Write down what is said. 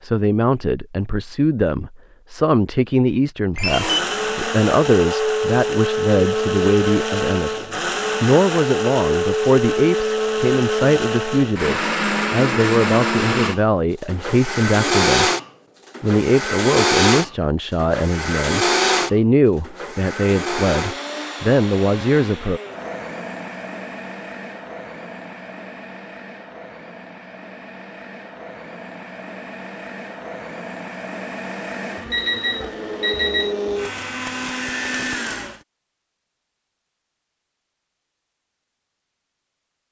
So they mounted and pursued them, some taking the eastern path, and others that which led to the Wadi of Ennith. Nor was it long before the apes came in sight of the fugitives, as they were about to enter the valley, and hastened after them. When the apes awoke and missed Janshah and his men, they knew that they had fled. Then the wazirs approached.